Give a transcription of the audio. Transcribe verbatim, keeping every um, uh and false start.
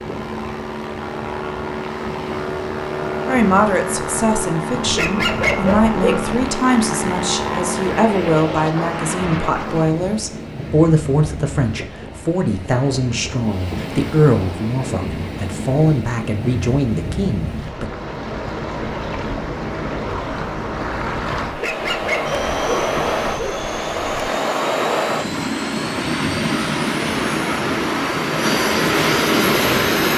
Very moderate success in fiction. You might make three times as much as you ever will by magazine potboilers. Or the fourth of the French, forty thousand strong. The Earl of Norfolk had fallen back and rejoined the king.